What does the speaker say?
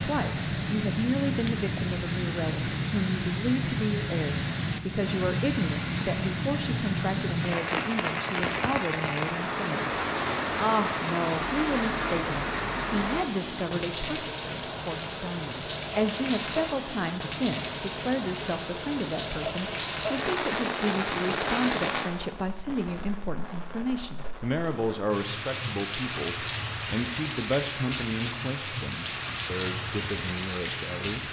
Twice, you have nearly been the victim of a new relative whom you believe to be your heir, because you are ignorant that before she contracted a marriage in England, she was already married in France. Ah, no, we were mistaken. He had discovered a purchaser for his diamond, as you have several times since declared yourself the friend of that person who thinks it his duty to respond to that friendship by sending you important information. The Marrables are respectable people and keep the best company in Clifton, Sir Tippitt Aristotele.